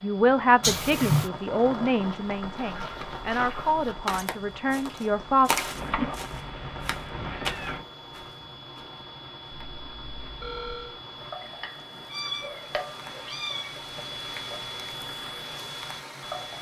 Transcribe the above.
You will have the dignity of the old name to maintain, and are called upon to return to your father.